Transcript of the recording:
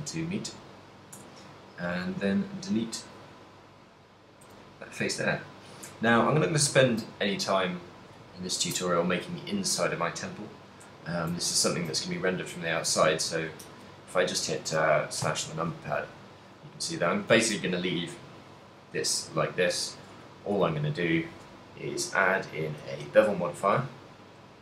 to meet, and then delete that face there. Now I'm not going to spend any time in this tutorial making the inside of my temple. This is something that's going to be rendered from the outside, so if I just hit slash on the number pad, you can see that I'm basically going to leave this like this. All I'm going to do is add in a bevel modifier,